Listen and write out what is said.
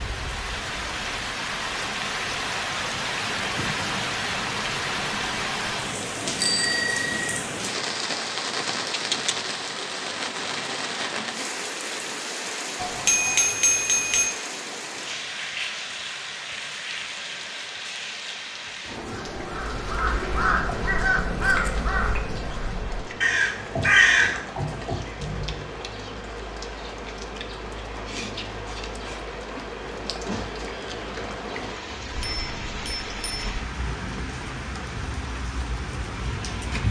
(no speech)